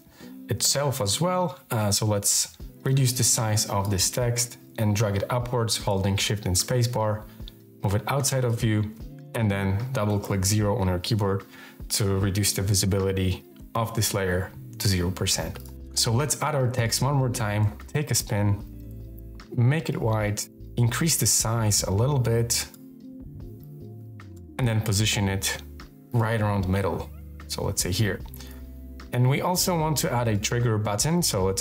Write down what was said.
itself as well. So let's reduce the size of this text and drag it upwards, holding Shift and Spacebar, move it outside of view, and then double click 0 on your keyboard to reduce the visibility of this layer to 0%. So let's add our text one more time, take a spin, make it white, increase the size a little bit, and then position it right around the middle. So let's say here. And we also want to add a trigger button. So let's